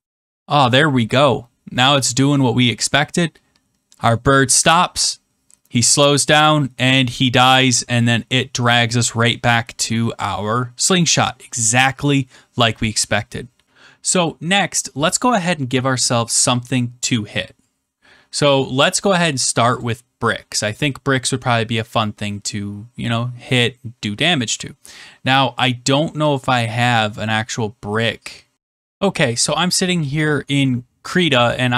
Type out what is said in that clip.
Oh, there we go. Now it's doing what we expected. Our bird stops. He slows down and he dies, and then it drags us right back to our slingshot, exactly like we expected. So next, let's go ahead and give ourselves something to hit. So let's go ahead and start with bricks. I think bricks would probably be a fun thing to, hit, do damage to. Now, I don't know if I have an actual brick. Okay, so I'm sitting here in Krita and